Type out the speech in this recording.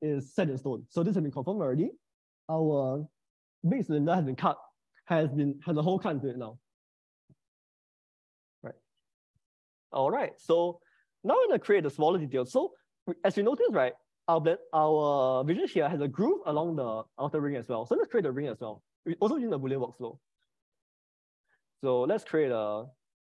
is set in stone. So this has been confirmed already. Our base cylinder has been cut, has a hole cut into it now. Right. All right. So now we're going to create the smaller details. So as you notice, right, our vision here has a groove along the outer ring as well. So let's create a ring as well. We also use the Boolean workflow. So let's create a